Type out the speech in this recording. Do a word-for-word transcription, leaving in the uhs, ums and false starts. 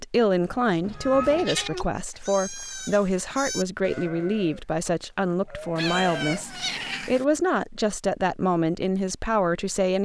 ill-inclined to obey this request, for, though his heart was greatly relieved by such unlooked-for mildness, it was not just at that moment in his power to say anything